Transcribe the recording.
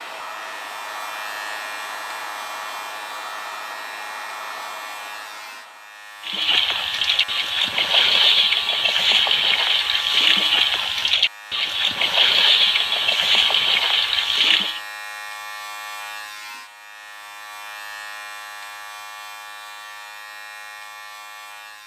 (no speech)